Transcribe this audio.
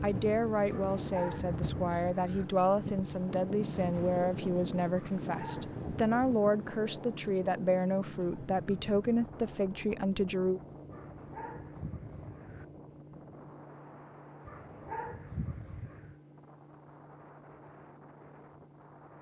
I dare right well say, said the squire, that he dwelleth in some deadly sin whereof he was never confessed. Then our Lord cursed the tree that bare no fruit, that betokeneth the fig tree unto Jerusalem.